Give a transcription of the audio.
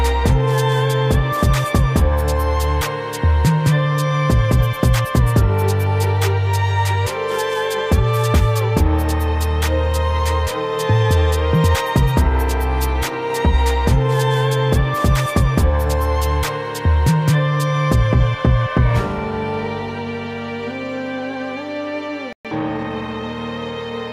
(no speech)